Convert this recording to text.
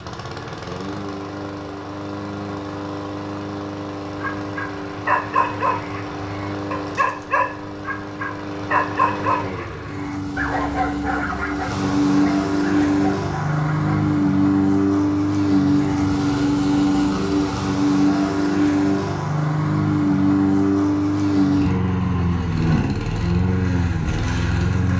(no speech)